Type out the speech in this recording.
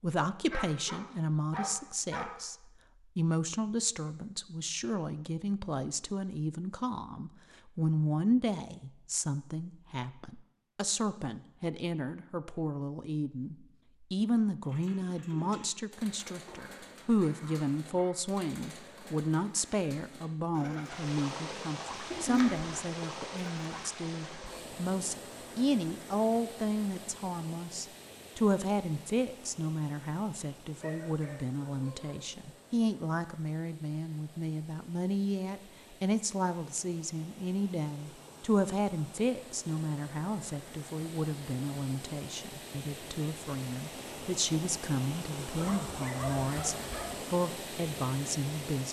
With occupation and a modest success, emotional disturbance was surely giving place to an even calm when one day something happened. A serpent had entered her poor little Eden. Even the green-eyed monster constrictor, who, if given full swing, would not spare a bone of her meager comfort. Some days they let the inmates do most any old thing that's harmless. To have had him fixed, no matter how effectively, would have been a limitation. He ain't like a married man with me about money yet, and it's liable to seize him any day. To have had him fixed, no matter how effectively, would have been a limitation. Admitted to a friend that she was coming to depend upon Morris for advice in the business.